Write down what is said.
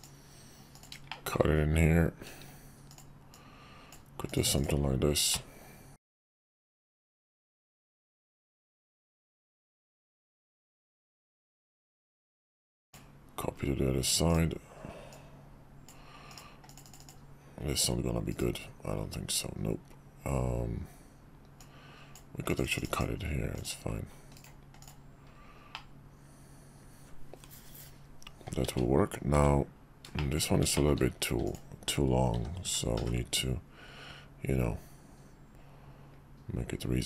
Cut it in here. Could do something like this. Copy to the other side. This not gonna be good. I don't think so. Nope. We could actually cut it here. It's fine. That will work. Now, this one is a little bit too long, so we need to, you know, make it reasonable.